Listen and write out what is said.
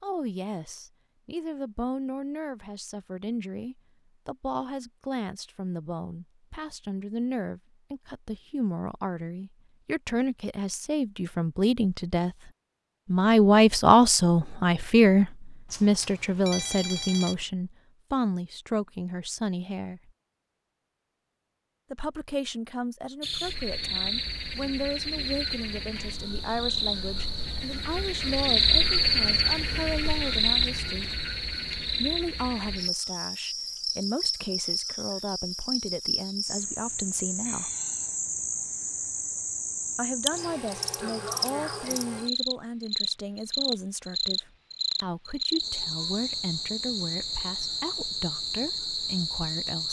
Oh, yes. Neither the bone nor nerve has suffered injury. The ball has glanced from the bone, passed under the nerve, and cut the humeral artery. Your tourniquet has saved you from bleeding to death." "My wife's also, I fear," Mr. Travilla said with emotion, fondly stroking her sunny hair. The publication comes at an appropriate time when there is an awakening of interest in the Irish language and an Irish lore of every kind unparalleled in our history. Nearly all have a moustache, in most cases curled up and pointed at the ends, as we often see now. I have done my best to make all three readable and interesting, as well as instructive. "How could you tell where it entered or where it passed out, Doctor?" inquired Elsie.